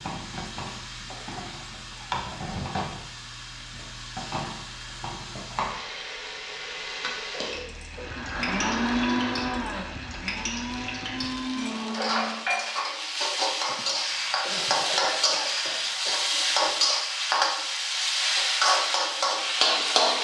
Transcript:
(no speech)